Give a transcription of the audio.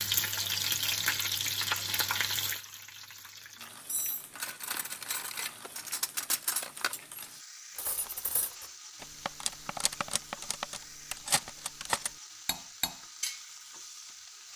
(no speech)